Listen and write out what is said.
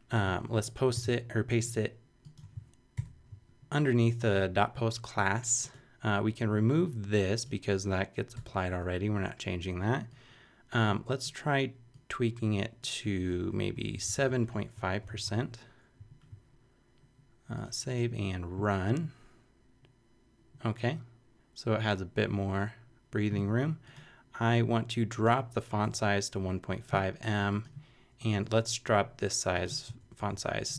let's post it or paste it underneath the .post class. We can remove this because that gets applied already. We're not changing that. Let's try tweaking it to maybe 7.5%. Save and run. Okay, so it has a bit more breathing room. I want to drop the font size to 1.5 M, and let's drop this font size